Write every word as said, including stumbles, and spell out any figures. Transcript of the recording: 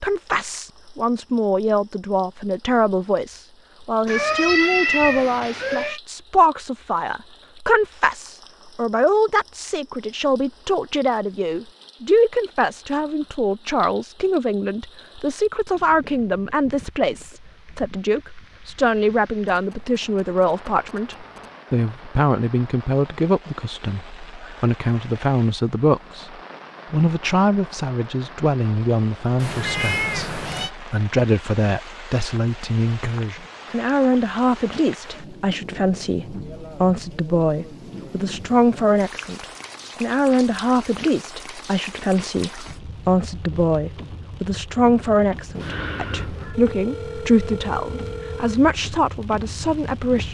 "Confess!" once more yelled the dwarf in a terrible voice, while his still more terrible eyes flashed sparks of fire. "Confess, or by all that's sacred it shall be tortured out of you! Do you confess to having told Charles, King of England, the secrets of our kingdom and this place?" said the Duke, sternly rapping down the petition with a roll of parchment. "They have apparently been compelled to give up the custom, on account of the foulness of the brooks. One of a tribe of savages dwelling beyond the Foundry Straits, and dreaded for their desolating incursion." "An hour and a half at least, I should fancy," answered the boy, with a strong foreign accent. "An hour and a half at least, I should fancy," answered the boy, with a strong foreign accent, at, looking, truth to tell, as much startled by the sudden apparition